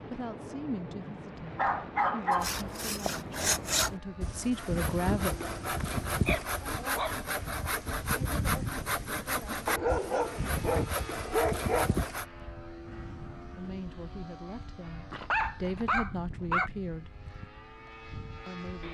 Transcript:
Without seeming to hesitate, he walked up to the ledge and took his seat where the gravel. Remained where he had left him. David had not reappeared. Or maybe